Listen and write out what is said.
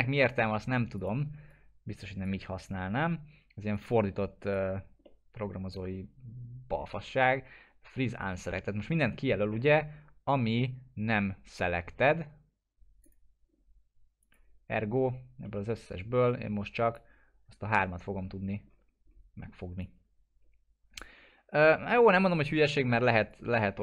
Mi értelme, azt nem tudom. Biztos, hogy nem így használnám. Ez ilyen fordított programozói balfasság. Freeze unselected. Most mindent kijelöl, ugye, ami nem selected. Ergo, ebből az összesből én most csak azt a 3-at fogom tudni megfogni. Jó, nem mondom, hogy hülyeség, mert lehet